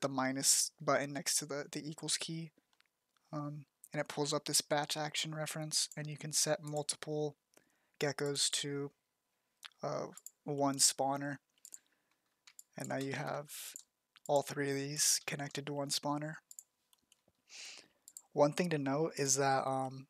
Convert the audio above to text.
the minus button next to the equals key. And it pulls up this batch action reference, and you can set multiple geckos to one spawner. And now you have all three of these connected to one spawner. One thing to note is that